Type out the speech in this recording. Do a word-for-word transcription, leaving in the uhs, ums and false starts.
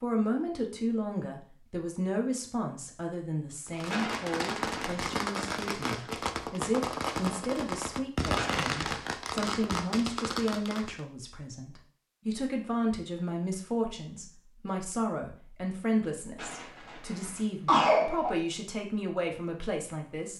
For a moment or two longer, there was no response other than the same cold, questioning scrutiny, as if, instead of a sweet question, something monstrously unnatural was present. You took advantage of my misfortunes, my sorrow, and friendlessness to deceive me. Proper you should take me away from a place like this.